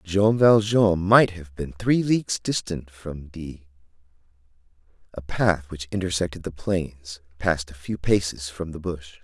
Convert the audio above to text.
Jean Valjean might have been 3 leagues distant from D. A path which intersected the plains passed a few paces from the bush.